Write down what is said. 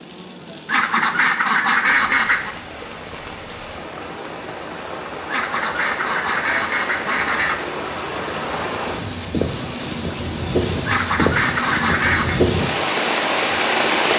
(no speech)